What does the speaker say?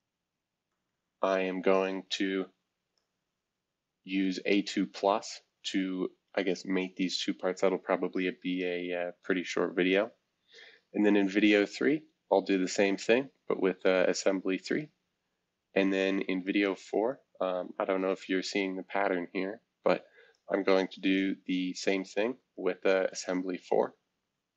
I am going to use A2 Plus to, I guess, mate these two parts. That'll probably be a pretty short video. And then in video 3, I'll do the same thing, but with assembly 3. And then in video 4, I don't know if you're seeing the pattern here, but I'm going to do the same thing with assembly 4.